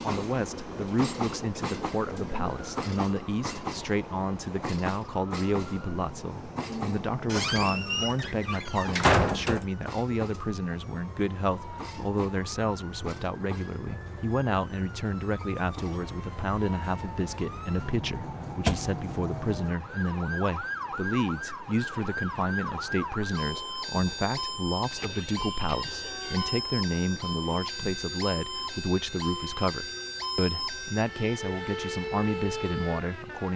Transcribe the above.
On the west, the roof looks into the court of the palace, and on the east, straight on to the canal called Rio di Palazzo. When the doctor was gone, Lawrence begged my pardon and assured me that all the other prisoners were in good health, although their cells were swept out regularly. He went out and returned directly afterwards with 1.5 pounds of biscuit and a pitcher, which he set before the prisoner and then went away. The leads, used for the confinement of state prisoners, are in fact lofts of the ducal palace, and take their name from the large plates of lead with which the roof is covered. Good. In that case, I will get you some army biscuit and water, according